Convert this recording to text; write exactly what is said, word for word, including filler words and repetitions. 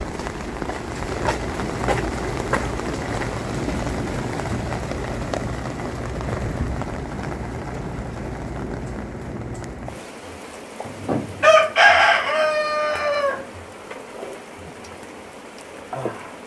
(no speech)